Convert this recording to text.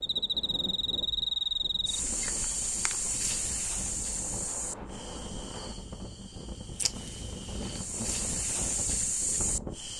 (no speech)